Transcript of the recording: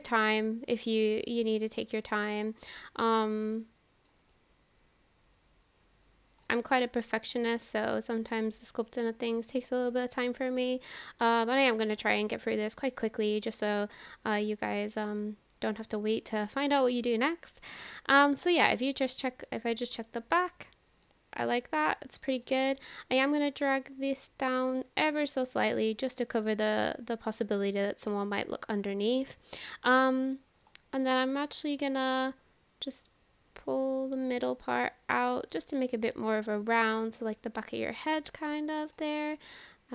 time if you need to take your time. I'm quite a perfectionist, so sometimes the sculpting of things takes a little bit of time for me, but I am going to try and get through this quite quickly, just so you guys don't have to wait to find out what you do next. So yeah, if I just check the back, I like that. It's pretty good. I am going to drag this down ever so slightly just to cover the possibility that someone might look underneath. And then I'm actually going to just pull the middle part out just to make a bit more of a round, so like the back of your head kind of there.